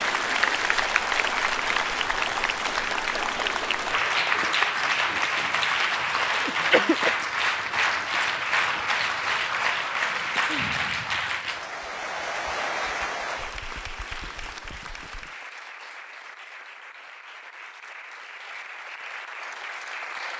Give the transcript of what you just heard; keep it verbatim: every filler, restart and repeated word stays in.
(no speech)